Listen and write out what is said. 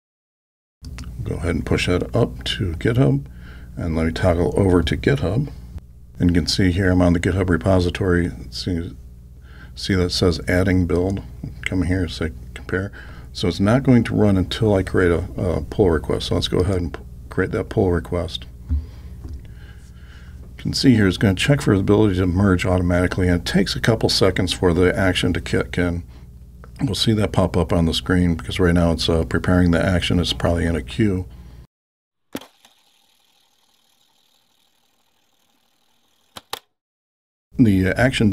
Go ahead and push that up to GitHub, and let me toggle over to GitHub. And you can see here I'm on the GitHub repository. See that says adding build. Come here, say compare. So it's not going to run until I create a pull request. So let's go ahead and create that pull request. You can see here it's going to check for the ability to merge automatically, and it takes a couple seconds for the action to kick in. We'll see that pop up on the screen because right now it's preparing the action. It's probably in a queue. The action